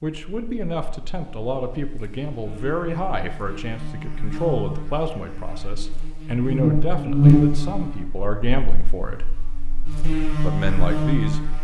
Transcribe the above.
which would be enough to tempt a lot of people to gamble very high for a chance to get control of the plasmoid process, and we know definitely that some people are gambling for it. But men like these